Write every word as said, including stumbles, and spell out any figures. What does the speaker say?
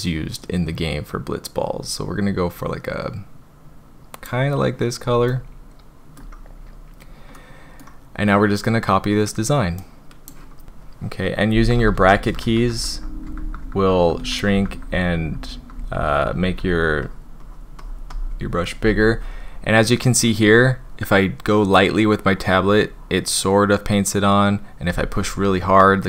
used in the game for blitz balls. So we're gonna go for like a kind of like this color, and now we're just gonna copy this design. Okay, and using your bracket keys will shrink and uh, make your your brush bigger. And as you can see here, if I go lightly with my tablet, it sort of paints it on, and if I push really hard,